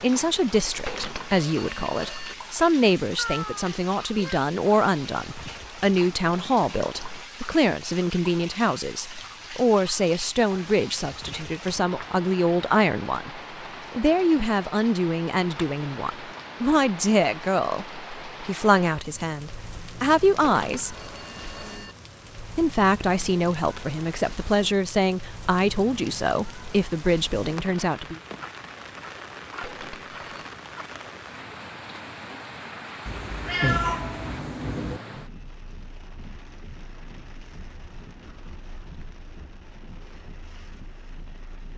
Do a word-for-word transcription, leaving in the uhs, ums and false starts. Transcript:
In such a district, as you would call it, some neighbors think that something ought to be done or undone. A new town hall built, a clearance of inconvenient houses, or, say, a stone bridge substituted for some ugly old iron one. There you have undoing and doing in one. My dear girl," he flung out his hand, "have you eyes?" In fact, I see no help for him except the pleasure of saying, "I told you so," if the bridge building turns out to be